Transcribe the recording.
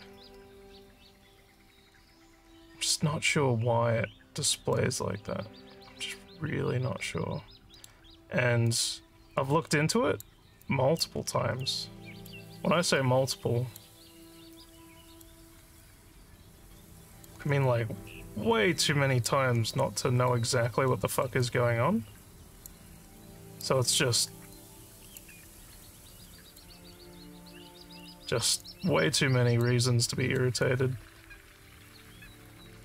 Just not sure why it displays like that. Just really not sure. And I've looked into it multiple times. When I say multiple, I mean like way too many times not to know exactly what the fuck is going on. So it's just way too many reasons to be irritated.